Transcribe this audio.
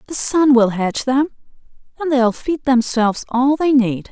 The sun will hatch them, and they'll feed themselves all they need.